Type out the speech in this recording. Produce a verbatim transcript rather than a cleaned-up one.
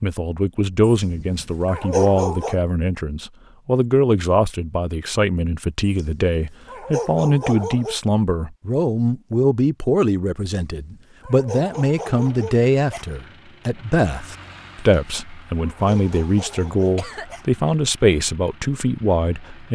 Smith Oldwick was dozing against the rocky wall of the cavern entrance, while the girl, exhausted by the excitement and fatigue of the day, had fallen into a deep slumber. Rome will be poorly represented, but that may come the day after, at Bath. Steps, and when finally they reached their goal, they found a space about two feet wide